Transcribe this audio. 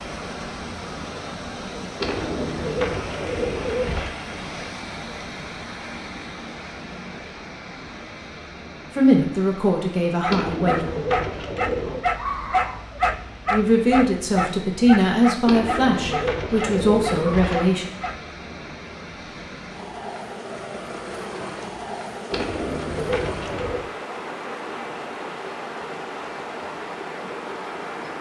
For a minute, the recorder gave a high wail. It revealed itself to Bettina as by a flash, which was also a revelation.